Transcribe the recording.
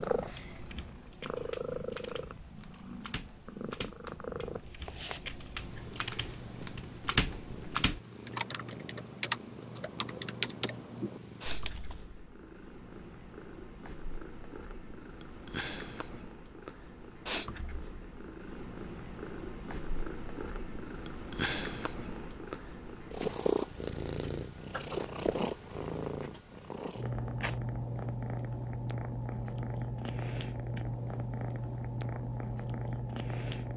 (no speech)